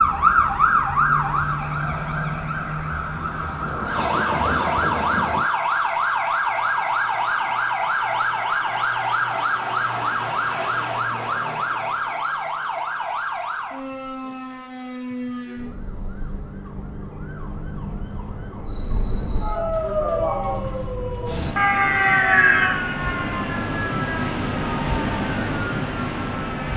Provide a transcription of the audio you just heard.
(no speech)